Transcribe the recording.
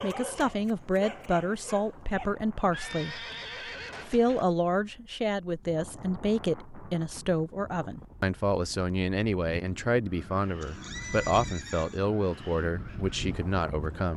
Make a stuffing of bread, butter, salt, pepper, and parsley. Fill a large shad with this and bake it in a stove or oven. I find fault with Sonia in any way and tried to be fond of her, but often felt ill will toward her, which she could not overcome.